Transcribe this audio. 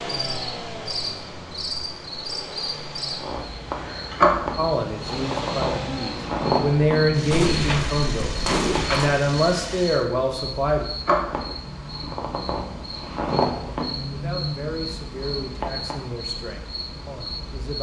colonists used by bees when they are engaged in comb building, and that unless they are well supplied without very severely taxing their strength, is about